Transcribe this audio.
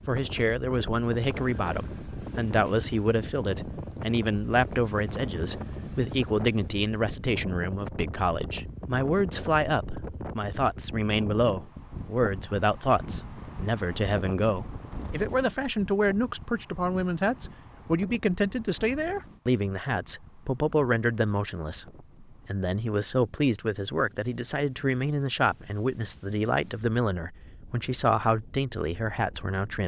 For his chair there was one with a hickory bottom, and doubtless he would have filled it, and even lapped over its edges, with equal dignity in the recitation room of Big College. My words fly up, my thoughts remain below; Words without thoughts never to heaven go. If it were the fashion to wear nooks perched upon women's hats, would you be contented to stay there? Leaving the hats, Popopo rendered them motionless, and then he was so pleased with his work that he decided to remain in the shop and witness the delight of the milliner when she saw how daintily her hats were now trimmed.